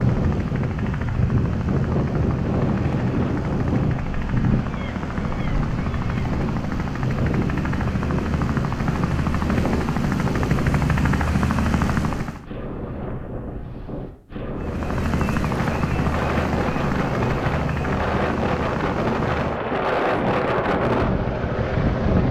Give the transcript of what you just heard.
(no speech)